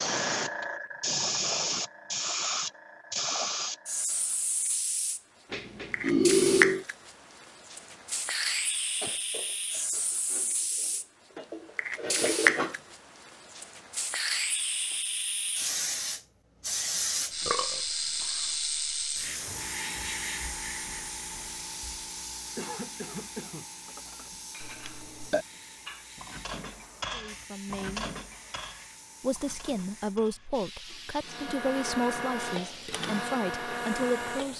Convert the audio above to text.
From Maine was the skin of roast pork cut into very small slices and fried until it closed